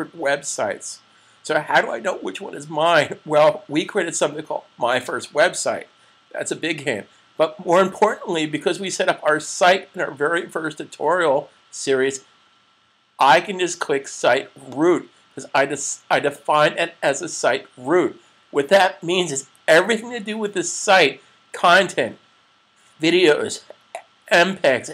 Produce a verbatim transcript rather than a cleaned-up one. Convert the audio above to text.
websites. So how do I know which one is mine? Well, we created something called My First Website. That's a big hint. But more importantly, because we set up our site in our very first tutorial series, I can just click Site Root, because I, just, I define it as a site root. What that means is everything to do with the site, content, videos, M P E Gs,